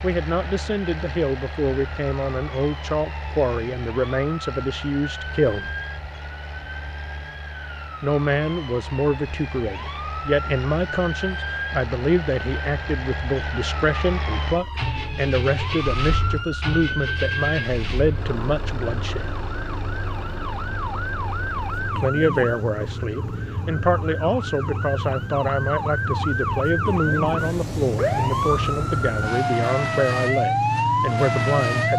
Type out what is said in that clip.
We had not descended the hill before we came on an old chalk quarry and the remains of a disused kiln. No man was more vituperated, yet in my conscience I believe that he acted with both discretion and pluck, and arrested a mischievous movement that might have led to much bloodshed. Plenty of air where I sleep, and partly also because I thought I might like to see the play of the moonlight on the floor in the portion of the gallery beyond where I lay, and where the blinds had